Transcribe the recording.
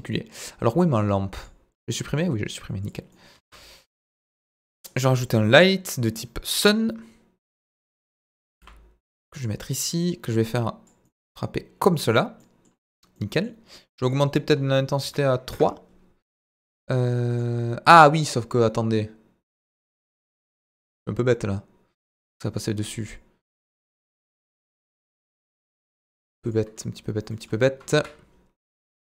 Alors où est ma lampe? J'ai supprimé? Oui, j'ai supprimé, nickel. Je vais rajouter un light de type sun. Que je vais mettre ici, que je vais faire frapper comme cela. Nickel. Je vais augmenter peut-être l'intensité à 3. Ah oui, sauf que, attendez. Je suis un peu bête là. Ça va passer dessus. Un peu bête, un petit peu bête, un petit peu bête.